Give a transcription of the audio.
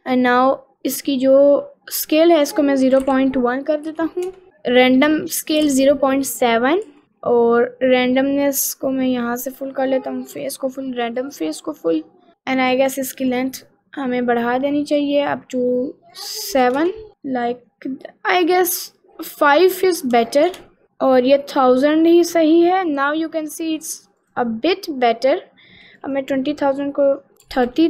And now इसकी जो scale है इसको मैं 0.1 कर देता हूँ, रैंडम स्केल 0.7 और रैंडमनेस को मैं यहाँ से फुल कर लेता हूँ, फेस को फुल, रैंडम फेस को फुल। एंड आई गेस इसकी लेंथ हमें बढ़ा देनी चाहिए up to 7, like I guess 5 is better और ये 1000 ही सही है। Now you can see it's a bit better. अब मैं 20,000 को 30